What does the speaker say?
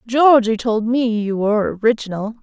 Georgie told me you were original.